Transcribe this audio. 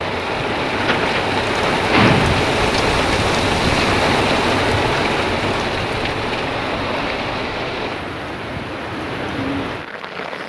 (no speech)